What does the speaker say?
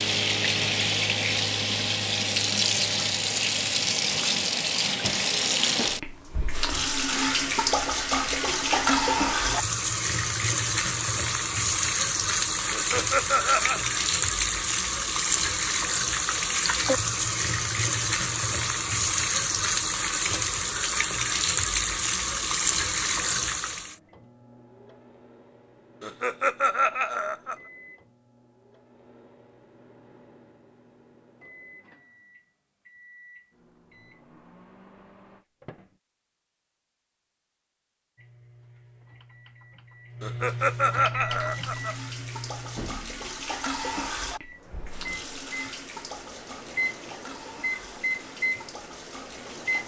(no speech)